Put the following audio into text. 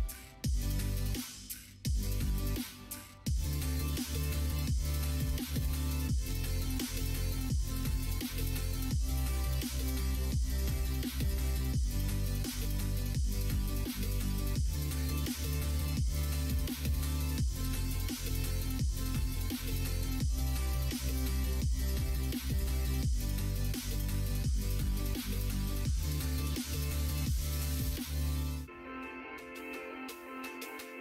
(no speech)